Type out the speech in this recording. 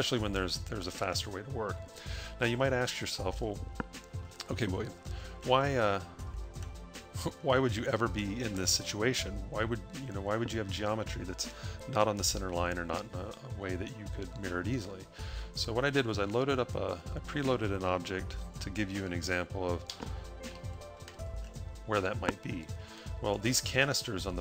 especially when there's a faster way to work. Now you might ask yourself, well, okay, William, why would you ever be in this situation? Why would you have geometry that's not on the center line or not in a way that you could mirror it easily? So what I did was I preloaded an object to give you an example of where that might be. Well, these canisters on the